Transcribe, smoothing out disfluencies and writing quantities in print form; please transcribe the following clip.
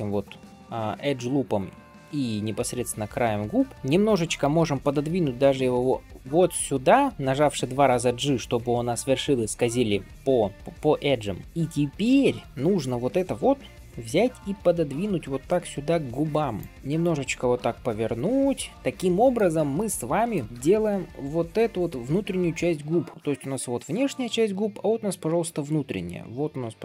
вот Edge лупом и непосредственно краем губ, немножечко можем пододвинуть даже его вот сюда, нажавши 2 раза G, чтобы у нас вершины скользили по эджам. И теперь нужно вот это вот взять и пододвинуть вот так сюда к губам. Немножечко вот так повернуть. Таким образом мы с вами делаем вот эту вот внутреннюю часть губ. То есть у нас вот внешняя часть губ, а вот у нас, пожалуйста, внутренняя. Вот у нас,